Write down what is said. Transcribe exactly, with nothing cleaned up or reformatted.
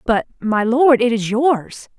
But, my lord, it is yours.